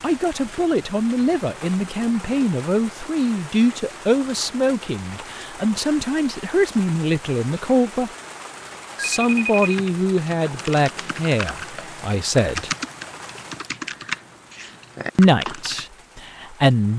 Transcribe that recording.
I got a bullet on the liver in the campaign of '03 due to over-smoking, and sometimes it hurts me a little in the cold, but... Somebody who had black hair, I said. Night. And